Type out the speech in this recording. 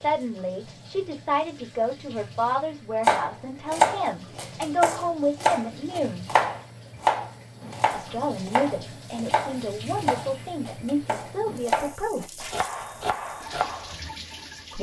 Suddenly, she decided to go to her father's warehouse and tell him, and go home with him at noon. Estrella knew this, and it seemed a wonderful thing that Miss Sylvia proposed.